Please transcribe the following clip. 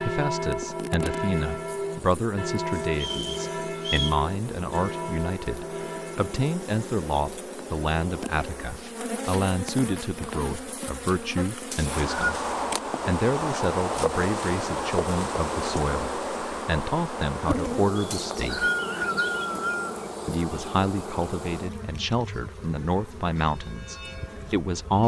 Hephaestus and Athena, brother and sister deities, in mind and art united, obtained as their lot the land of Attica, a land suited to the growth of virtue and wisdom. And there they settled a brave race of children of the soil, and taught them how to order the state. The city was highly cultivated and sheltered from the north by mountains. It was all